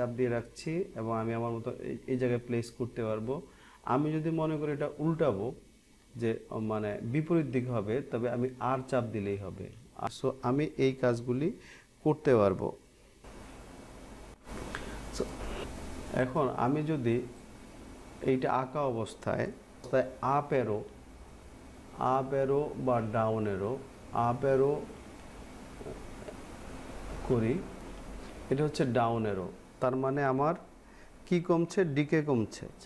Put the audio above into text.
চাপ দিয়ে রাখছি এবং আমি আমার মতো এই জায়গায় প্লেস করতে পারবো। আমি যদি মনে করি এটা উল্টাবো, যে মানে বিপরীত দিকে হবে, তবে আমি আর চাপ দিলেই হবে। সো আমি এই কাজগুলি করতে পারবো। এখন আমি যদি এইটা আঁকা অবস্থায় আপ অ্যারো বা ডাউন অ্যারো, আপ অ্যারো করি, এটা হচ্ছে ডাউন অ্যারো, তার মানে আমার কি কমছে, ডিকে কমছে।